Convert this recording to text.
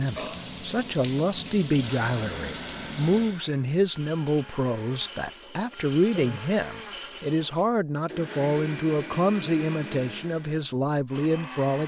Such a lusty beguilery moves in his nimble prose that, after reading him, it is hard not to fall into a clumsy imitation of his lively and frolic